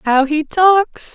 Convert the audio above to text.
How he talks.